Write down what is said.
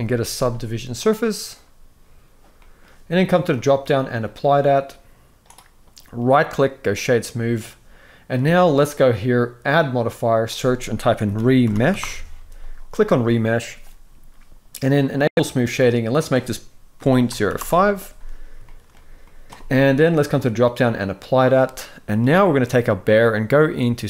and get a subdivision surface. And then come to the drop down and apply that. Right click, go shade smooth. And now let's go here, add modifier, search and type in remesh. Click on remesh and then enable smooth shading, and let's make this 0.05. And then let's come to the drop down and apply that. And now we're going to take our bear and go into